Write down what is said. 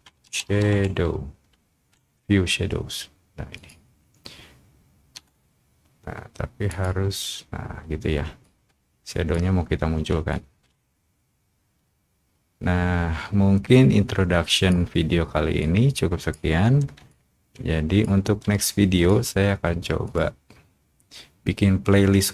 shadow, view shadows. Nah ini, nah tapi harus, nah gitu ya, shadownya mau kita munculkan. Nah mungkin introduction video kali ini cukup sekian. Jadi untuk next video saya akan coba bikin playlist